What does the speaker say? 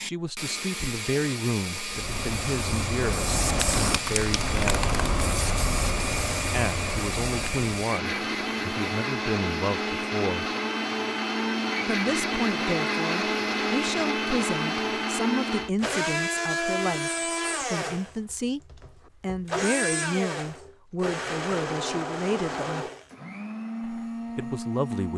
She was to sleep in the very room that had been his and Vera's when he buried Dad. And he was only 21, and he had never been in love before. From this point, therefore, we shall present some of the incidents of her life, from infancy, and very nearly word for word as she related them. It was lovely